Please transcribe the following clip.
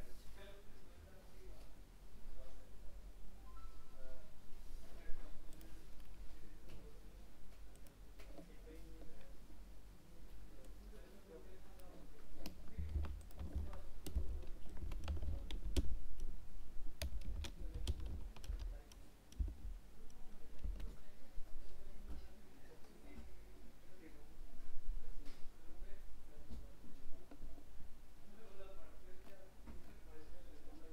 (no speech)